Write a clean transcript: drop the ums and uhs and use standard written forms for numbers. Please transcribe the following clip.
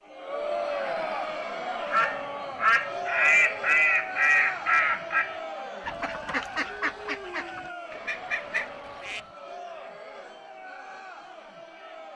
(no speech)